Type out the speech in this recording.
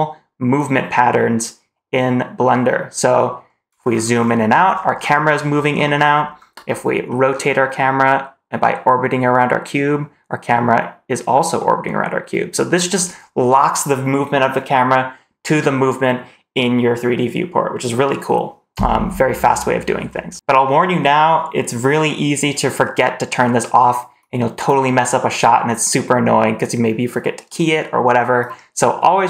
movement patterns in Blender. So if we zoom in and out, our camera is moving in and out. If we rotate our camera and by orbiting around our cube, our camera is also orbiting around our cube. So this just locks the movement of the camera to the movement in your 3D viewport, which is really cool. Very fast way of doing things. But I'll warn you now, it's really easy to forget to turn this off and you'll totally mess up a shot and it's super annoying because you maybe forget to key it or whatever. So always